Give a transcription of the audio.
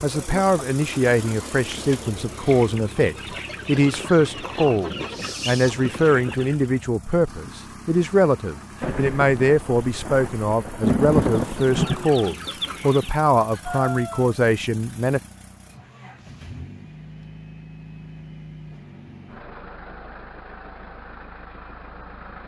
has the power of initiating a fresh sequence of cause and effect. It is first called, and as referring to an individual purpose, it is relative, and it may therefore be spoken of as relative first cause, or the power of primary causation manifest.